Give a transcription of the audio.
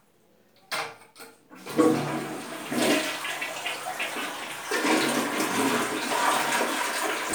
(no speech)